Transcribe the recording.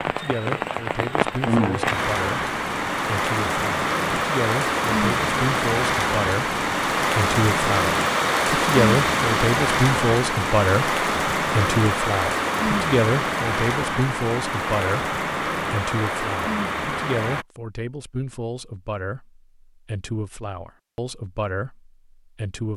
together, or tablespoonfuls of butter into a flour. Together, or tablespoonfuls of butter into a flour. Together, or tablespoonfuls of butter into a flour. Together, 4 tablespoonfuls of butter into a flour. Together, 4 tablespoonfuls of butter into a flour. Of butter into a